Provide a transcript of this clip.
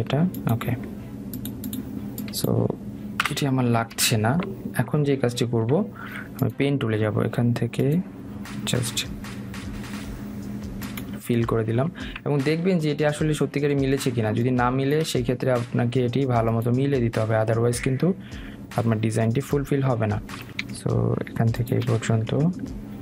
এটা okay so এটি আমার লাগছে না এখন যে কাজটি করব আমি পেন টুলে যাব এখান থেকে জাস্ট ফিল করে দিলাম এবং দেখবেন যে এটি আসলে সত্যিকারই মিলেছে কিনা যদি না মিলে সেই ক্ষেত্রে আপনাকে এটি ভালোমতো মিলে দিতে হবে আদারওয়াইজ কিন্তু আপনার ডিজাইনটি ফুলফিল হবে না সো এখান থেকে এই পর্যন্ত